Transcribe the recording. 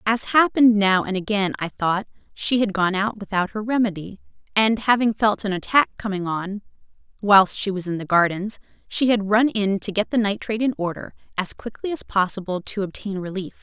As happened now and again, I thought, she had gone out without her remedy, and having felt an attack coming on, whilst she was in the gardens, she had run in to get the nitrate in order as quickly as possible to obtain relief.